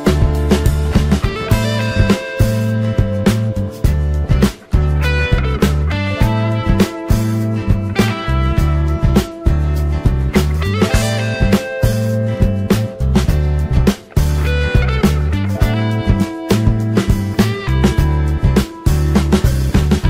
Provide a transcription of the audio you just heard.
(no speech)